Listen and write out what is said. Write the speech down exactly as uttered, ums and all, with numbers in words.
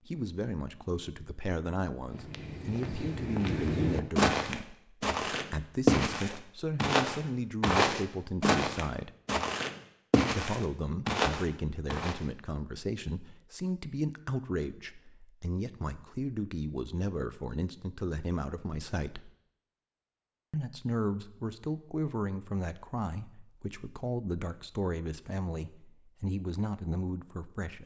He was very much closer to the pair than I was, and he appeared to be moving in their direction. At this instant Sir Harry suddenly drew Miss Stapleton to his side. To follow them, and break into their intimate conversation, seemed to be an outrage, and yet my clear duty was never for an instant to let him out of my sight. Annette's nerves were still quivering from that cry, which recalled the dark story of his family, and he was not in the mood for fresh